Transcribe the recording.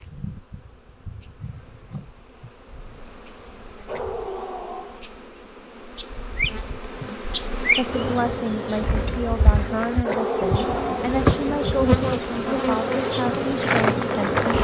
Such a blessing might be peeled on her and her husband, and that she might go forth from her father's house each day to